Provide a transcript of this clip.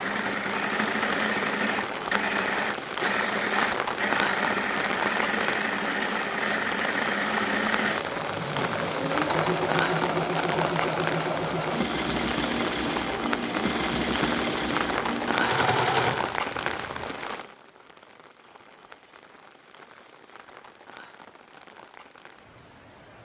(no speech)